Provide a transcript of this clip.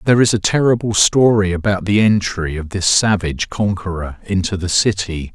There is a terrible story about the entry of this savage conqueror into the city